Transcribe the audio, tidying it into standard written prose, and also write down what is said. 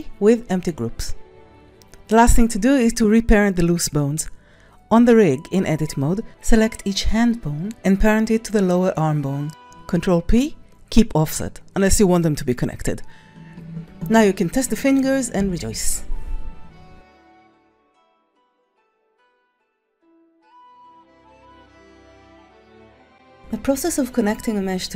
with empty groups. The last thing to do is to reparent the loose bones. On the rig in edit mode, select each hand bone and parent it to the lower arm bone. Ctrl P, keep offset, unless you want them to be connected. Now you can test the fingers and rejoice. The process of connecting a mesh to